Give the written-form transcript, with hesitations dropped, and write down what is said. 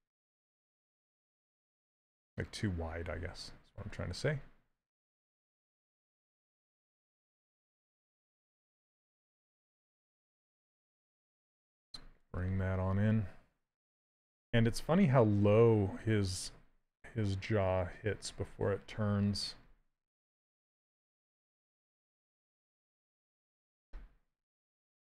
Like too wide, I guess. That's what I'm trying to say. Bring that on in. And it's funny how low his jaw hits before it turns.